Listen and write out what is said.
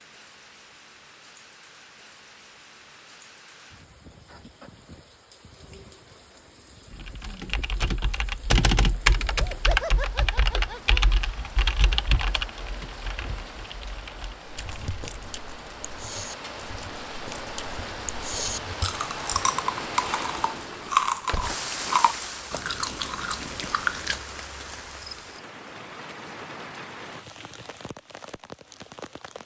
(no speech)